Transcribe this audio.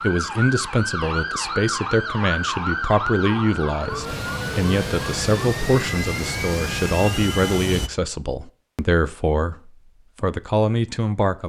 It was indispensable that the space at their command should be properly utilized, and yet that the several portions of the store should all be readily accessible. Therefore, for the colony to embark